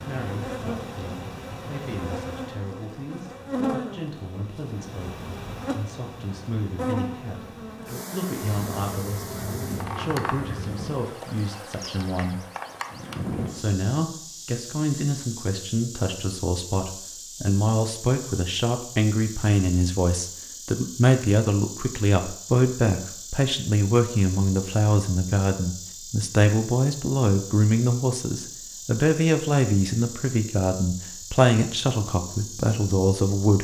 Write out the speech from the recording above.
Now, maybe not such terrible things, but gentle and pleasant spoken, and soft and smooth as any cat. Look at young Archelaus. Sure Brutus himself used such an one. So now, Gascoigne's innocent question touched a sore spot, and Miles spoke with a sharp, angry pain in his voice that made the other look quickly up, bowed back, patiently working among the flowers in the garden, the stable boys below grooming the horses, a bevy of ladies in the privy garden playing at shuttlecock with battledores of wood.